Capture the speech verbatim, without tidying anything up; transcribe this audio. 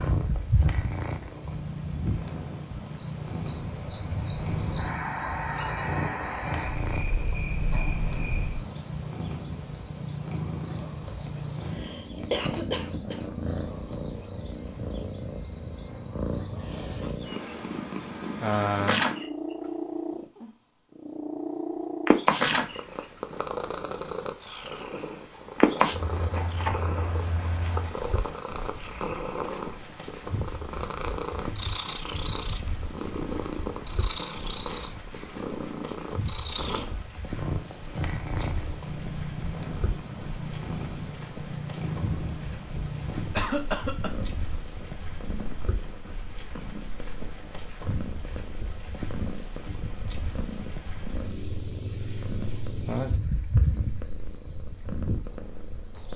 Uh, what?